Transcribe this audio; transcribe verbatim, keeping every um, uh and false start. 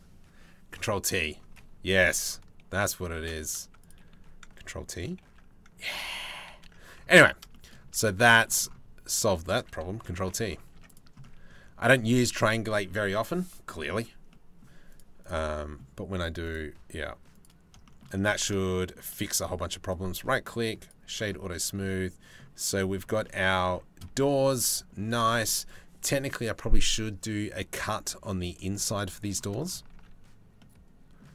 Control T. Yes, that's what it is. Control T. Yeah. Anyway, so that's solved that problem. Control T. I don't use triangulate very often, clearly. Um, but when I do, yeah. And that should fix a whole bunch of problems. Right click, shade auto smooth. So we've got our doors, nice. Technically, I probably should do a cut on the inside for these doors.